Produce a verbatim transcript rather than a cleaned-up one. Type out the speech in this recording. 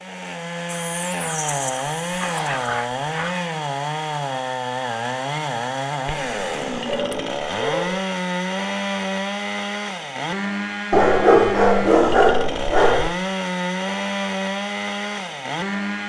(no speech)